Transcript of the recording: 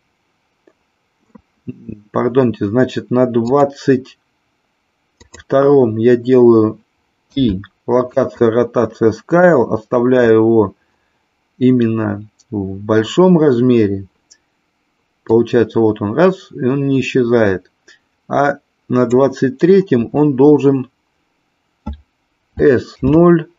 Пардоньте, значит на 22-м я делаю и локация ротация Scale, оставляю его именно в большом размере. Получается, вот он раз, и он не исчезает. А на 23-м он должен S0